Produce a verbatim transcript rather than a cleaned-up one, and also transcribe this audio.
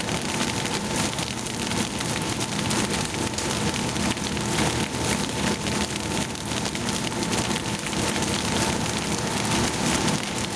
(no speech)